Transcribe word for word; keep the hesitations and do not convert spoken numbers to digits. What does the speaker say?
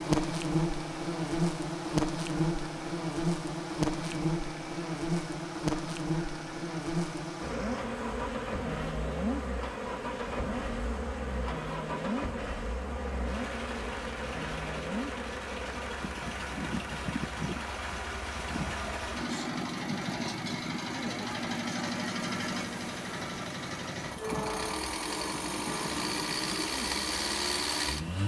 (no speech)